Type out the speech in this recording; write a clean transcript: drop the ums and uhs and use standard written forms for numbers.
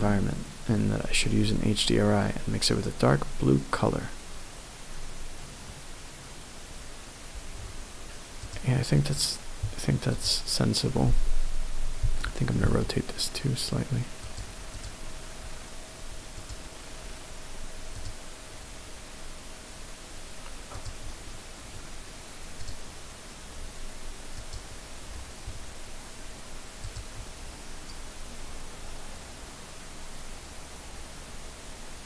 environment, and that I should use an HDRI and mix it with a dark blue color. Yeah, I think that's sensible. I think I'm gonna rotate this too slightly.